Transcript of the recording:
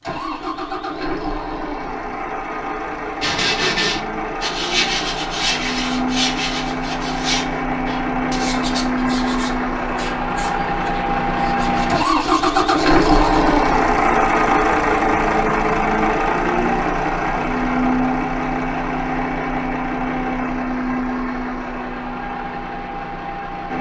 (no speech)